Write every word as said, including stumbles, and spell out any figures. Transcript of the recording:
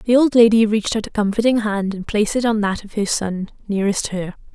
The old lady reached out a comforting hand and placed it on that of her son, nearest her.